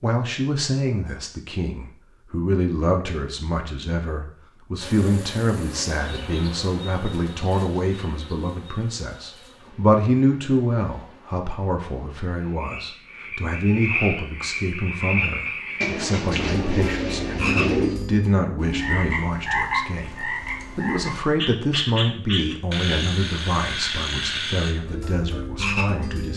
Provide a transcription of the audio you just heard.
While she was saying this, the king, who really loved her as much as ever, was feeling terribly sad at being so rapidly torn away from his beloved princess. But he knew too well how powerful the fairy was to have any hope of escaping from her, except by great patience and courage. He did not wish very much to escape, but he was afraid that this might be only another device by which the fairy of the desert was trying to